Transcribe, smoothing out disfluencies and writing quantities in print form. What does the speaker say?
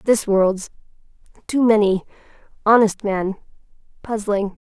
This world's too many honest men. Puzzling.